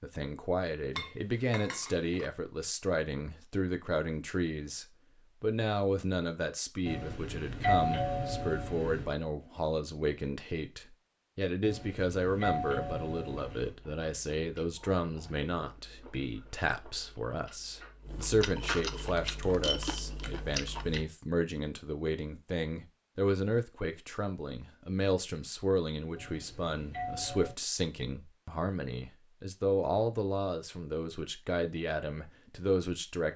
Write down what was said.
The thing quieted. It began its steady, effortless striding through the crowding trees, but now with none of that speed with which it had come, spurred forward by Norhala's awakened hate. Yet it is because I remember but a little of it that I say those drums may not be taps for us. The serpent shape flashed toward us. It vanished beneath, merging into the waiting thing. There was an earthquake trembling, a maelstrom swirling in which we spun, a swift sinking, harmony, as though all the laws from those which guide the atom to those which direct